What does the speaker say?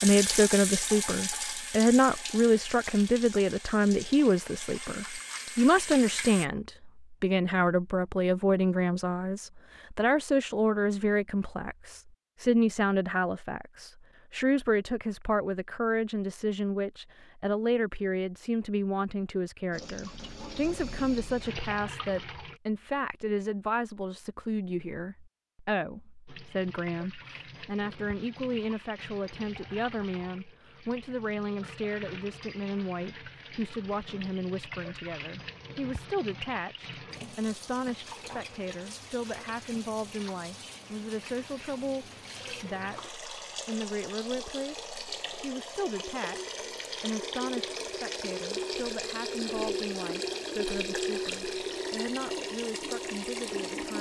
and he had spoken of the sleeper. It had not really struck him vividly at the time that he was the sleeper. "You must understand," began Howard abruptly, avoiding Graham's eyes, "that our social order is very complex." Sidney sounded Halifax. Shrewsbury took his part with a courage and decision which, at a later period, seemed to be wanting to his character. "Things have come to such a pass that, in fact, it is advisable to seclude you here." "Oh," said Graham, and after an equally ineffectual attempt at the other man, went to the railing and stared at the distant men in white, who stood watching him and whispering together. He was still detached, an astonished spectator, still but half involved in life. Was it a social trouble, that, in the great roadway place? He was still detached, an astonished spectator, still but half involved in life, spoken of the sleeper. It had not really struck him vividly at the time